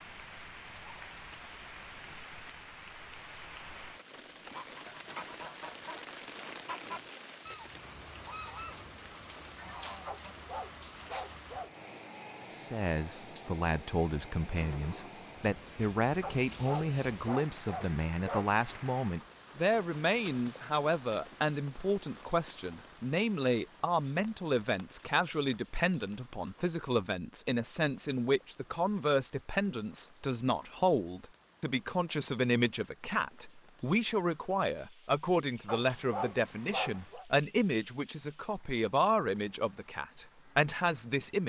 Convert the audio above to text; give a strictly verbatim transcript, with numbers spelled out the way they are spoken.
Says, the lad told his companions, that Eradicate only had a glimpse of the man at the last moment. There remains, however, an important question, namely, are mental events causally dependent upon physical events in a sense in which the converse dependence does not hold? To be conscious of an image of a cat, we shall require, according to the letter of the definition, an image which is a copy of our image of the cat, and has this image